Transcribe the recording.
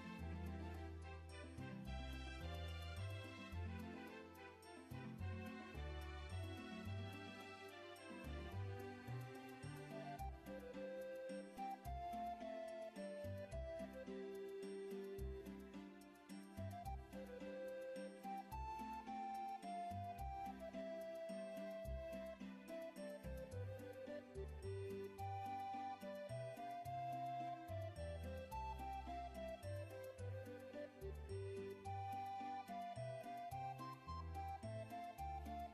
(no speech)